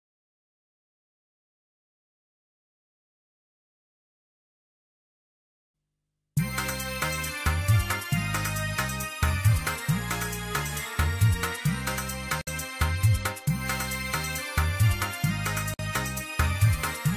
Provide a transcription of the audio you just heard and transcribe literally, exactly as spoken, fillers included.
(no speech)